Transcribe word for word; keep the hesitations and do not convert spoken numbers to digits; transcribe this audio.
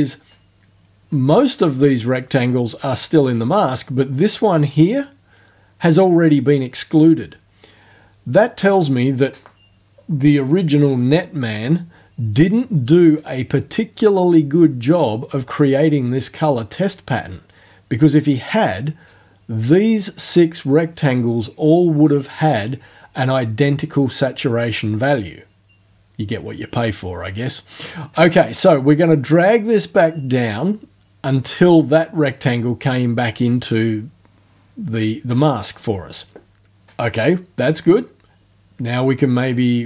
is most of these rectangles are still in the mask, but this one here has already been excluded. That tells me that the original Netman didn't do a particularly good job of creating this color test pattern, because if he had, these six rectangles all would have had an identical saturation value. You get what you pay for, I guess. Okay, so we're going to drag this back down until that rectangle came back into the, the mask for us. Okay, that's good. Now we can maybe